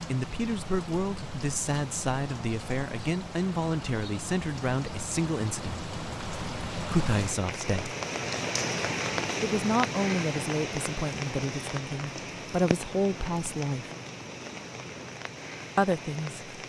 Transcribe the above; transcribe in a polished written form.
In the Petersburg world, this sad side of the affair again involuntarily centered around a single incident: Kutaisov's death. It was not only of his late disappointment that he was thinking, but of his whole past life. Other things,